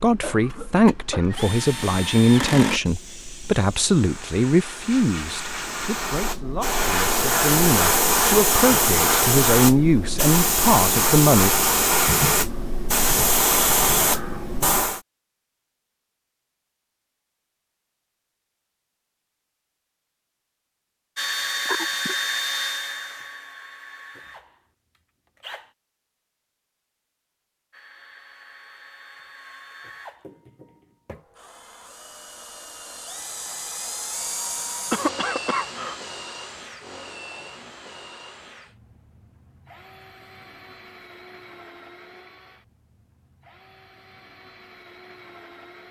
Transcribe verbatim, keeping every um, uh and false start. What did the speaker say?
Godfrey thanked him for his obliging intention, but absolutely refused, with great loftiness of demeanour, to appropriate to his own use any part of the money.